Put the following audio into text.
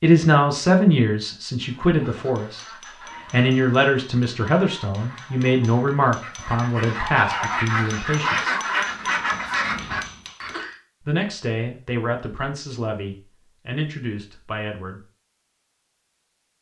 It is now 7 years since you quitted the forest, and in your letters to Mr. Heatherstone, you made no remark upon what had passed between you and Patience. The next day, they were at the Prince's levee, and introduced by Edward.